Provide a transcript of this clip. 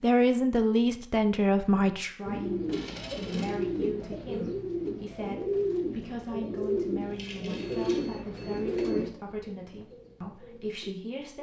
"There isn't the least danger of my trying to marry you to him," he said, "because I am going to marry you myself at the very first opportunity. Now, if she hears